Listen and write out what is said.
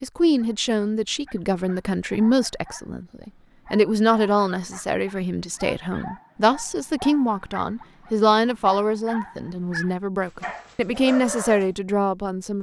His queen had shown that she could govern the country most excellently, and it was not at all necessary for him to stay at home. Thus, as the king walked on, his line of followers lengthened and was never broken. It became necessary to draw upon some